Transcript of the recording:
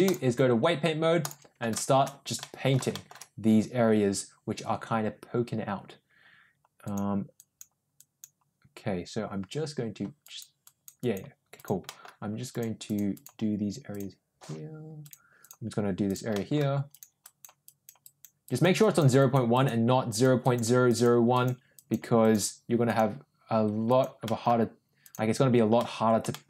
do is go to white paint mode and start just painting these areas which are kind of poking out. Okay, so I'm just going to okay, cool. I'm just going to do these areas here. I'm just going to do this area here. Just make sure it's on 0.1 and not 0.001 because you're going to have a lot of a harder, like it's going to be a lot harder to